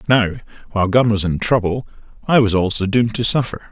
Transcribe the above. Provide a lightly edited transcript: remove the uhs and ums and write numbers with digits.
Now, while Gunn was in trouble, I was also doomed to suffer.